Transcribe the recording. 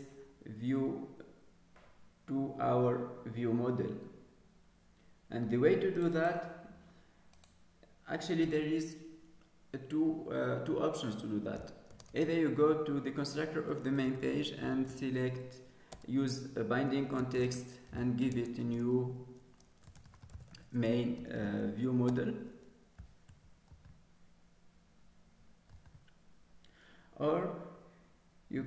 view to our view model. And the way to do that, actually there is two options to do that. Either you go to the constructor of the main page and select use a binding context and give it a new main view model, or